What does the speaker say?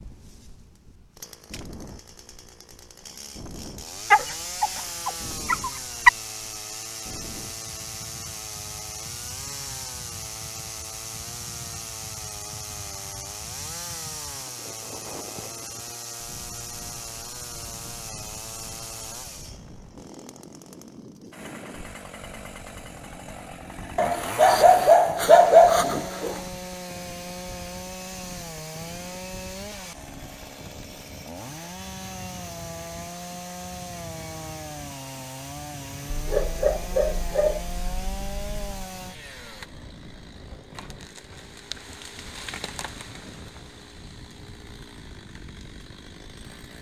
(no speech)